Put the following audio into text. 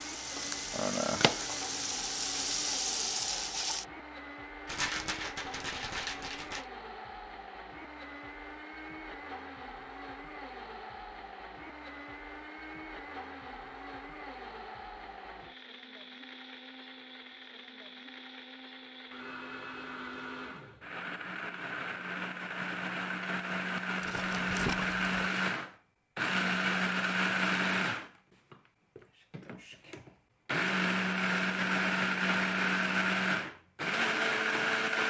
Oh no.